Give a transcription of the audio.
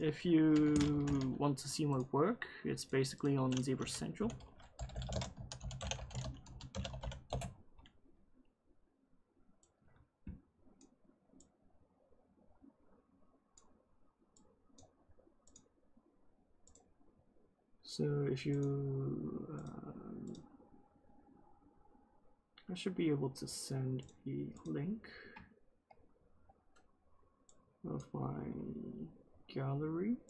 If you want to see my work, it's basically on ZBrush Central. So if you, I should be able to send a link of my gallery.